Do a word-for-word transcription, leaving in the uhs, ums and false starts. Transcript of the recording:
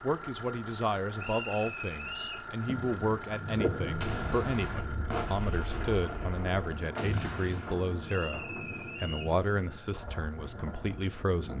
Work is what he desires above all things, and he will work at anything, for anybody. The thermometer stood on an average at eight degrees below zero, and the water in the cistern was completely frozen.